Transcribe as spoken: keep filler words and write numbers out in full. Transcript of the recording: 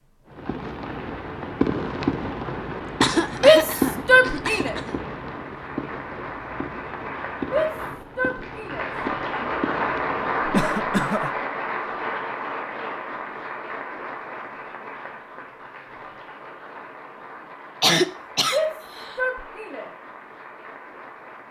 Mister Penis! Mister Penis!